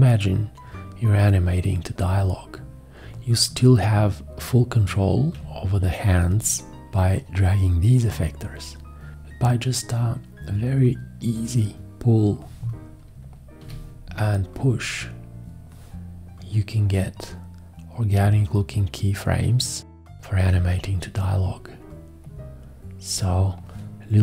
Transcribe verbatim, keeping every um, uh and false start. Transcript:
Imagine you're animating to dialogue. You still have full control over the hands by dragging these effectors. By just uh, a very easy pull and push, you can get organic looking keyframes for animating to dialogue. So